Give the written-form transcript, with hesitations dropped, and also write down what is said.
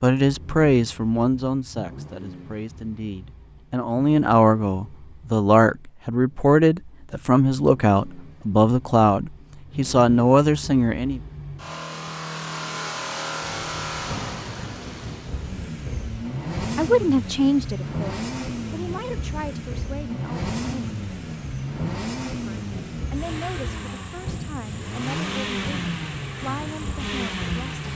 But it is praise from one's own sex that is praised indeed, and only an hour ago the lark had reported that from his lookout above the cloud he saw no other singer anywhere. I wouldn't have changed it, of course, but he might have tried to persuade me all the same. And then noticed for the first time another golden eagle flying under the hand that rested